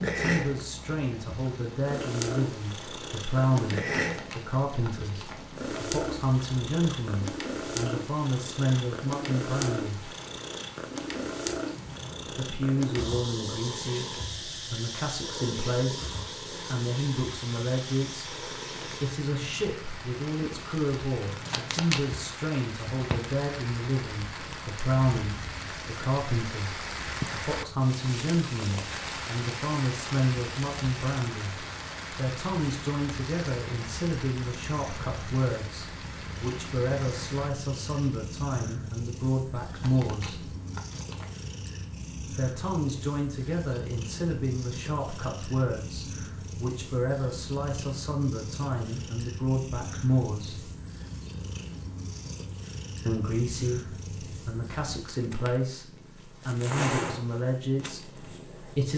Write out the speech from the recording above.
Timbers strain to hold the dead and the living, the ploughman, the carpenters, the fox-hunting gentlemen, and the farmers smelling of mutton brandy. The pews were warm and greasy, and the cassocks in place, and the hymn books on the ledges. It is a ship with all its crew aboard, the timbers strain to hold the dead and the living, the ploughman, the carpenters, the fox-hunting gentlemen, and the farmers smelling of mutton brandy. Their tongues join together in syllabing the sharp-cut words, which forever slice asunder time and the broad-backed moors. Their tongues join together in syllabing the sharp-cut words, which forever slice asunder time and the broad-backed moors. And greasy, and the cassocks in place, and the hymn books on the ledges. It is